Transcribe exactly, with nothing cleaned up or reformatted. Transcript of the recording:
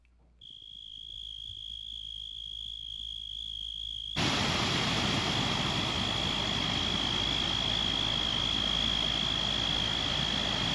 (no speech)